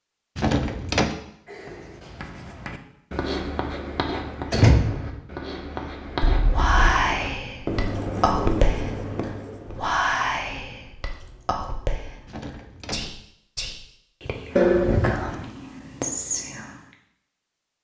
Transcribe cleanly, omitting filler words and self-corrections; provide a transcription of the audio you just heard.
Wide open.